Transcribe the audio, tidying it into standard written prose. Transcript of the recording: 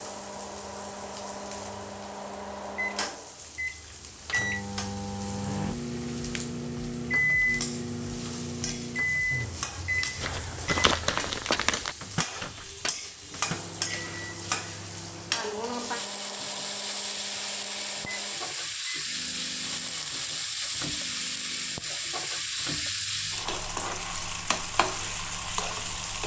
(no speech)